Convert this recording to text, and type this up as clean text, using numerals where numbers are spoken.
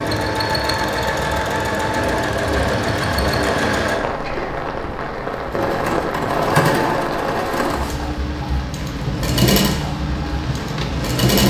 (no speech)